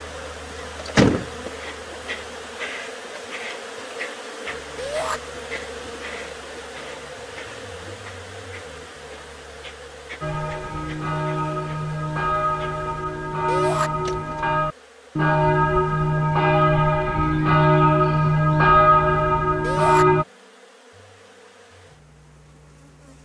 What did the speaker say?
(no speech)